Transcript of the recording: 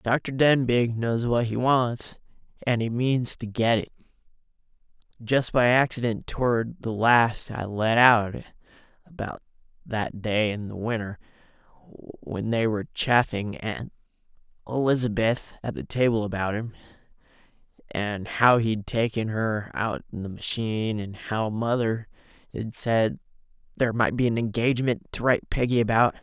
Dr. Denbigh knows what he wants, and he means to get it. Just by accident toward the last I let out about that day in the winter, when they were chaffing Aunt Elizabeth at the table about him, and how he'd taken her out in the machine, and how Mother had said there might be an engagement to write Peggy about.